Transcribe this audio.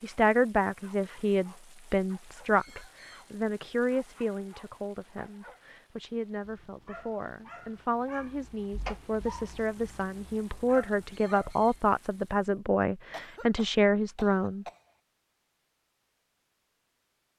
He staggered back as if he had been struck. Then a curious feeling took hold of him, which he had never felt before, and falling on his knees before the Sister of the Sun, he implored her to give up all thoughts of the peasant boy and to share his throne.